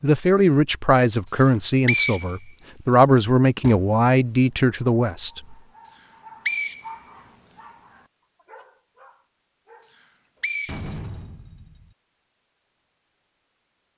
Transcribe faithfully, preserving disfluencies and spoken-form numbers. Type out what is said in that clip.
With a fairly rich prize of currency and silver, the robbers were making a wide detour to the west.